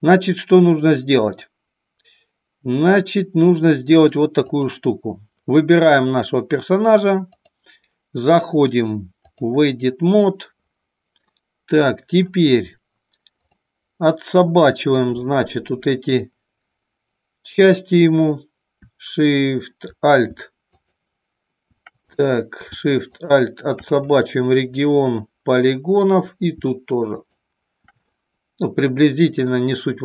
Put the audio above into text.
Значит, что нужно сделать? Значит, нужно сделать вот такую штуку. Выбираем нашего персонажа. Заходим в Edit Mode. Так, теперь отсобачиваем, значит, вот эти части ему. Shift-Alt. Так, Shift-Alt, отсобачиваем регион полигонов и тут тоже. Ну, приблизительно, не суть